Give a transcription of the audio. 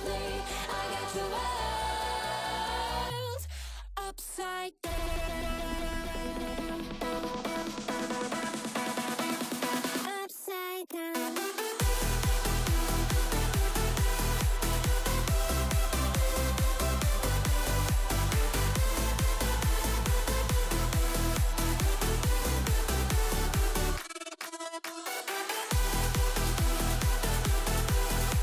play. I got your world upside down. Upside down.